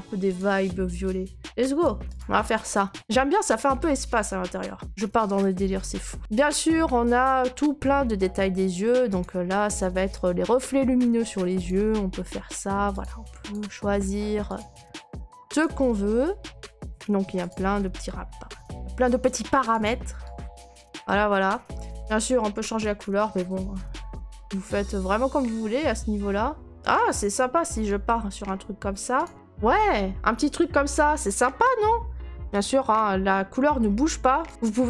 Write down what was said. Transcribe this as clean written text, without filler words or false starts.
Des vibes violets. Let's go, on va faire ça. J'aime bien, ça fait un peu espace à l'intérieur. Je pars dans le délire, c'est fou. Bien sûr, on a tout plein de détails des yeux. Donc là, ça va être les reflets lumineux sur les yeux. On peut faire ça, voilà, on peut choisir ce qu'on veut. Donc il y a plein de petits paramètres. Voilà, voilà. Bien sûr, on peut changer la couleur, mais bon, vous faites vraiment comme vous voulez à ce niveau-là. Ah, c'est sympa si je pars sur un truc comme ça. Ouais, un petit truc comme ça, c'est sympa, non? Bien sûr, hein, la couleur ne bouge pas. Vous pouvez